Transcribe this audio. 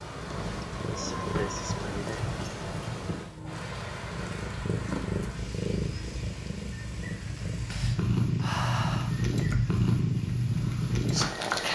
se potesse sparire.